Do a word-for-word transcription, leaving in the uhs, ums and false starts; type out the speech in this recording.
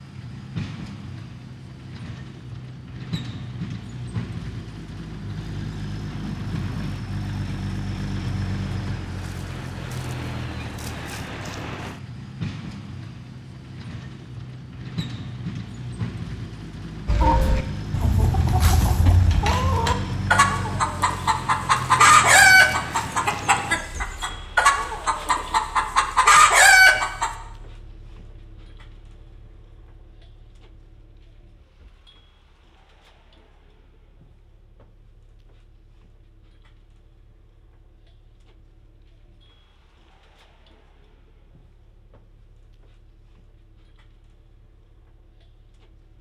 (no speech)